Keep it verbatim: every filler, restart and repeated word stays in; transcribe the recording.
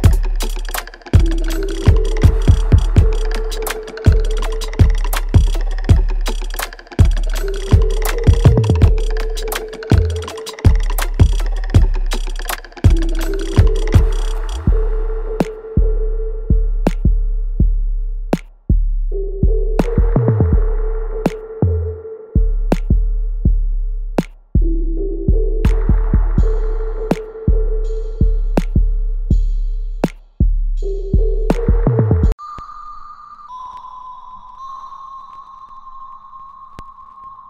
(no speech)